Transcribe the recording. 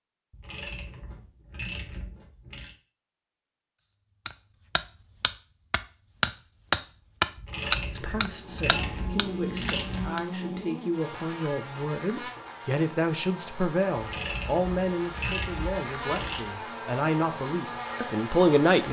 It's past 6. Can you expect I should take you upon your word? Yet if thou shouldst prevail, all men in this sacred land will bless thee, and I not the least. And pulling a knight